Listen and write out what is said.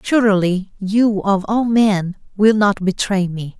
Surely you of all men will not betray me.